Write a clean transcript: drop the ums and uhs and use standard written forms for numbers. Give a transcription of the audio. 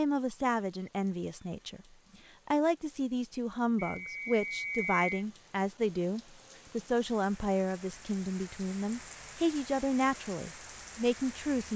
am of a savage and envious nature. I like to see these two humbugs, which, dividing, as they do, the social empire of this kingdom between them, hate each other naturally, making truce